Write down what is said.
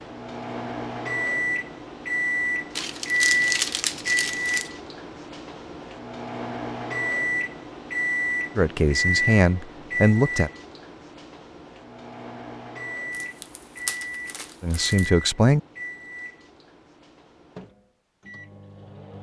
Cigarette case in his hand and looked at it. And it seemed to explain.